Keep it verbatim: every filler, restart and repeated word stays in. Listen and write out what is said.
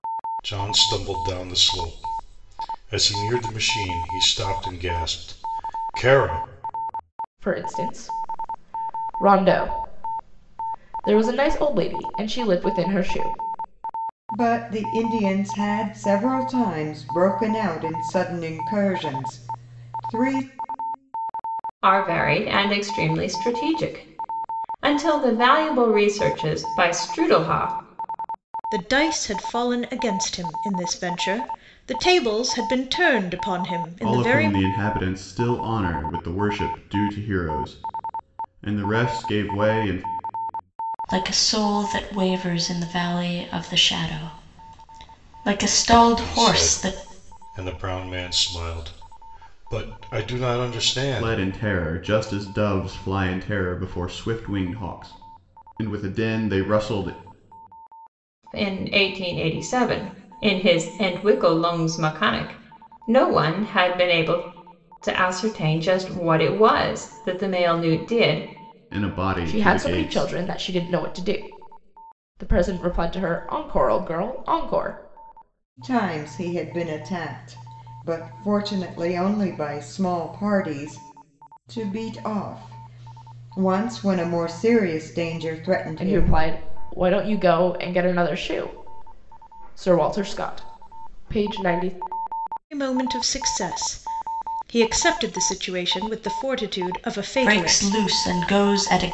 John stumbled down the slope. As he neared the machine, he stopped and gasped, "Kara!" For instance. Rondeau. There was a nice old lady, and she lived within her shoe. But the Indians had several times broken out in sudden incursions. Three are varied and extremely strategic, until the valuable researches by Strudelhoff. The dice had fallen against him in this venture. The tables had been turned upon him in all the very... All of whom the inhabitants still honor with the worship due to heroes, and the rest gave way and... Like a soul that wavers in the valley of the shadow, like a stalled horse said, that... And the brown man smiled. But I do not understand. Fled in terror, just as doves fly in terror before swift-winged hawks. And with a din they rustled... In eighteen eighty-seven, in his Entwicklungsmechanik, no one had been able to ascertain just what it was that the male newt did. In a body. She had so many children that she didn't know what to do. The president replied to her, "Encore, old girl, encore." Times he had been attacked, but fortunately only by small parties, to beat off. Once, when a more serious danger threatened him, and he replied, "Why don't you go and get another shoe?" Sir Walter Scott. Page ninety. A moment of success. He accepted the situation with the fortitude of a fatalist. Breaks loose and goes at a